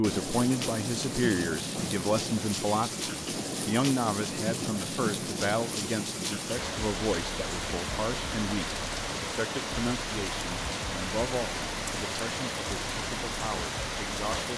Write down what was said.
He was appointed by his superiors to give lessons in philosophy. The young novice had from the first to battle against the defects of a voice that was both harsh and weak, defective pronunciation, and above all, the depression of his physical powers, exhausted